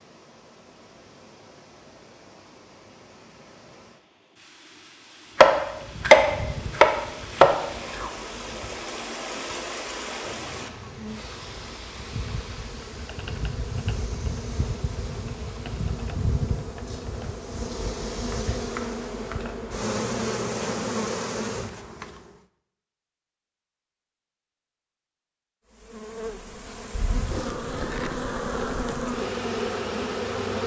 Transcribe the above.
(no speech)